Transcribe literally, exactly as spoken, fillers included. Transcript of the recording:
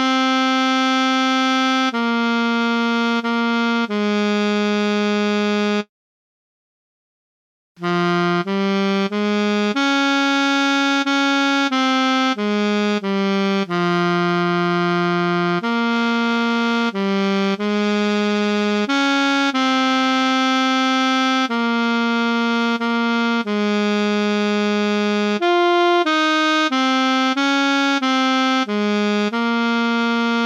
(no speech)